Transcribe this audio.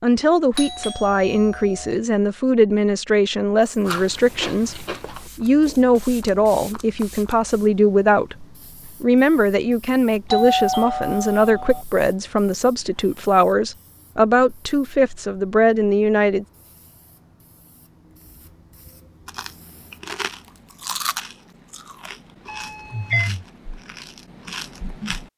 Until the wheat supply increases and the Food Administration lessens restrictions, use no wheat at all if you can possibly do without. Remember that you can make delicious muffins and other quick breads from the substitute flours. About 2/5 of the bread in the United States.